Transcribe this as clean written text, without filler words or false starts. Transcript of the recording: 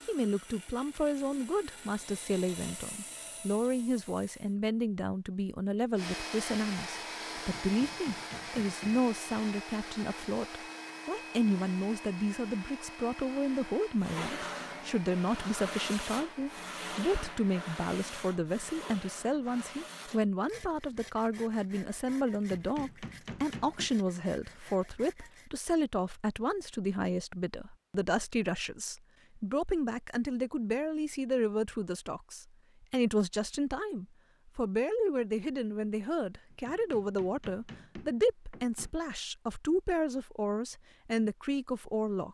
He may look too plump for his own good, Master Sealey went on, lowering his voice and bending down to be on a level with Chrysanthemum. But believe me, there is no sounder captain afloat. Why, anyone knows that these are the bricks brought over in the hold, my lord. Should there not be sufficient cargo, both to make ballast for the vessel and to sell once here? When one part of the cargo had been assembled on the dock, an auction was held forthwith to sell it off at once to the highest bidder. The dusty rushes, groping back until they could barely see the river through the stocks. And it was just in time, for barely were they hidden when they heard, carried over the water, the dip and splash of 2 pairs of oars and the creak of oarlock.